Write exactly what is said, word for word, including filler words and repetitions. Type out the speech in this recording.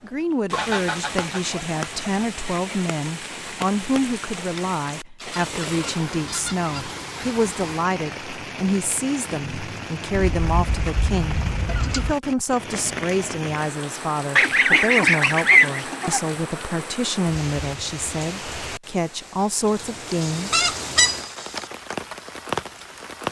Greenwood urged that he should have ten or twelve men on whom he could rely after reaching deep snow. He was delighted, and he seized them and carried them off to the king. He felt himself disgraced in the eyes of his father, but there was no help for it. So with a partition in the middle, she said, catch all sorts of game,